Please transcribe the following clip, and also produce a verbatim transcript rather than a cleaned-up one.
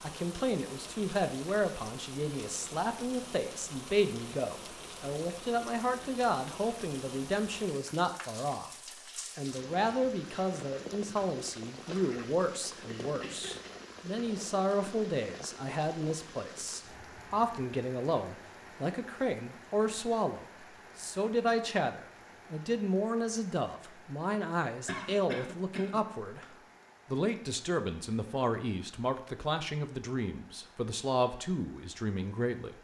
I complained it was too heavy, whereupon she gave me a slap in the face and bade me go. I lifted up my heart to God, hoping the redemption was not far off, and the rather because their insolency grew worse and worse. Many sorrowful days I had in this place, often getting alone, like a crane or a swallow. So did I chatter. I did mourn as a dove, mine eyes ail with looking upward. The late disturbance in the Far East marked the clashing of the dreams, for the Slav too is dreaming greatly.